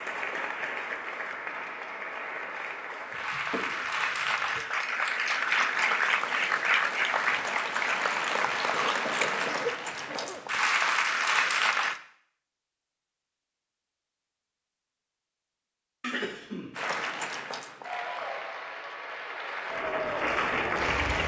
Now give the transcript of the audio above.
(no speech)